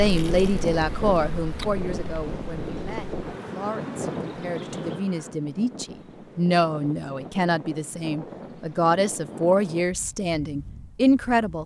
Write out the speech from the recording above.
Same Lady Delacour, whom 4 years ago when we met in Florence compared to the Venus de Medici. No, it cannot be the same. A goddess of 4 years standing. Incredible.